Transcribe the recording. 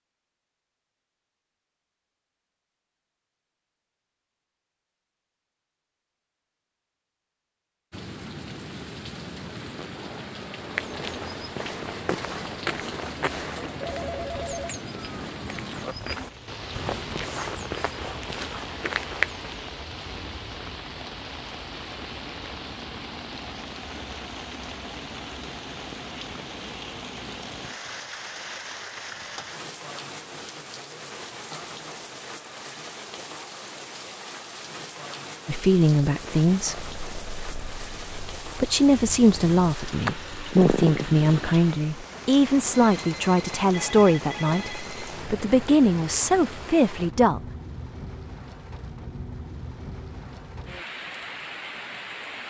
My feeling about things. But she never seems to laugh at me, nor think of me unkindly. Even slightly tried to tell a story that night, but the beginning was so fearfully dull.